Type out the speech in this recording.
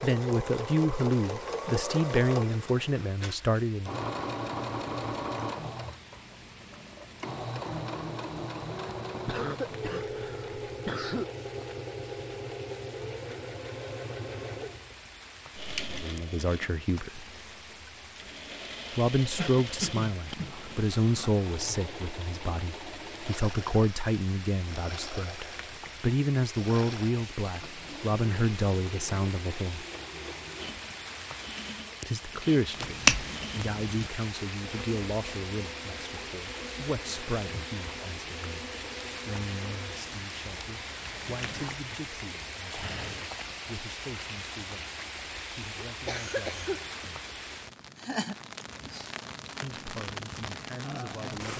Then, with a view halloo, the steed bearing the unfortunate men was started in. His archer Hubert. Robin strove to smile at him, but his own soul was sick within his body. He felt the cord tighten again about his throat. But even as the world reeled black, Robin heard dully the sound of a horn. "'Tis the clearest truth, and I do counsel you to deal lawful with Master Ford. What sprite are you, Master William? Reining in his steed sharply. Why, 'tis the gipsy lad, Master William, with his face once too wet. He had recognized Robin. Please pardon from the hands of our beloved